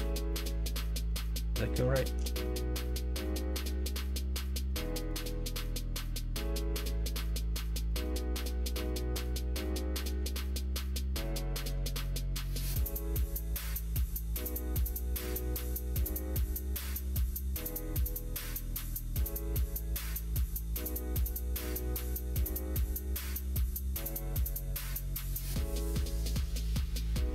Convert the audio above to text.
That go right?